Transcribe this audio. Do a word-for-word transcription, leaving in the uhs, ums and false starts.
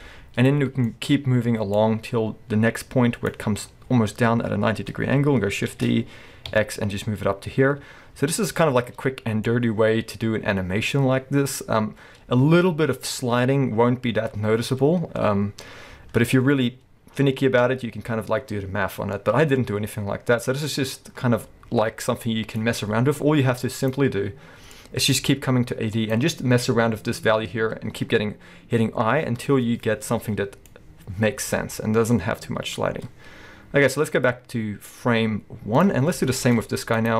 And then you can keep moving along till the next point where it comes almost down at a ninety degree angle, and go Shift D, X, and just move it up to here. So this is kind of like a quick and dirty way to do an animation like this. Um, a little bit of sliding won't be that noticeable, um, but if you're really finicky about it, you can kind of like do the math on it. But I didn't do anything like that. So this is just kind of like something you can mess around with. All you have to simply do is just keep coming to A D and just mess around with this value here and keep getting hitting I until you get something that makes sense and doesn't have too much sliding. Okay, so let's go back to frame one and let's do the same with this guy now.